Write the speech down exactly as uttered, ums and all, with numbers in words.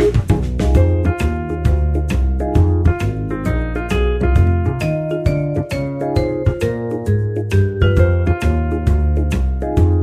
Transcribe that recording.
(no speech)